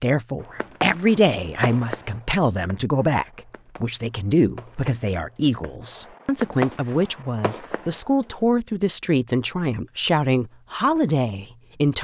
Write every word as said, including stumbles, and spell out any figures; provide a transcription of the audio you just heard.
Therefore, every day I must compel them to go back, which they can do because they are eagles." The consequence of which was the school tore through the streets in triumph, shouting "Holiday!" in